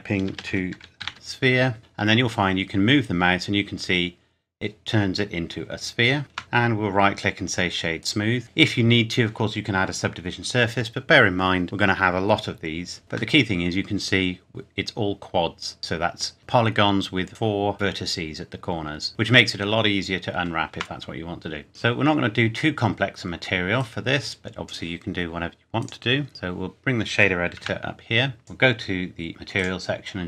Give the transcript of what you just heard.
ping to sphere, and then you'll find you can move the mouse and you can see it turns it into a sphere. And we'll right click and say shade smooth. If you need to, of course, you can add a subdivision surface, but bear in mind we're going to have a lot of these. But the key thing is you can see it's all quads, so that's polygons with 4 vertices at the corners, which makes it a lot easier to unwrap if that's what you want to do. So we're not going to do too complex a material for this, but obviously you can do whatever you want to do. So we'll bring the shader editor up here. We'll go to the material section and